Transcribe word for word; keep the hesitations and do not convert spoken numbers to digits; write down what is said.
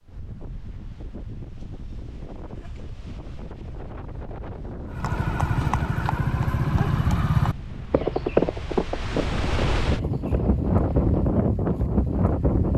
(no speech)